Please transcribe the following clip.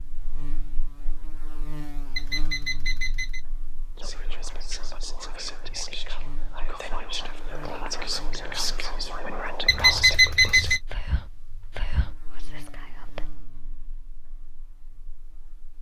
(no speech)